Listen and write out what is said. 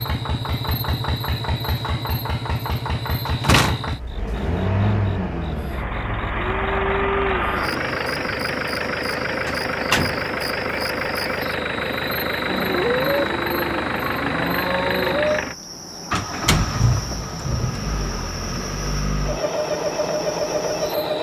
(no speech)